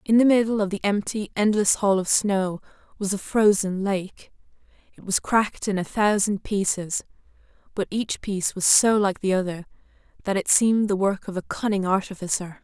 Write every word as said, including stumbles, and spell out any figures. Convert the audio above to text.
In the middle of the empty, endless hall of snow was a frozen lake. It was cracked in a thousand pieces, but each piece was so like the other that it seemed the work of a cunning artificer.